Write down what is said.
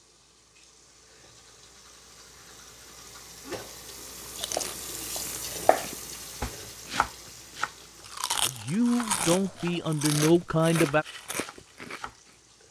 You don't be under no kind of